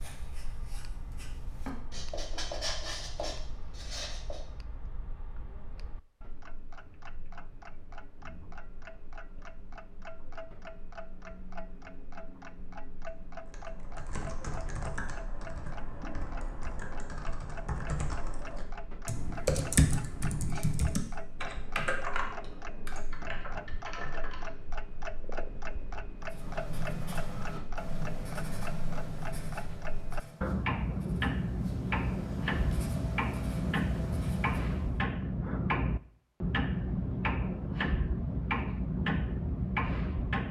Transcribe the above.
(no speech)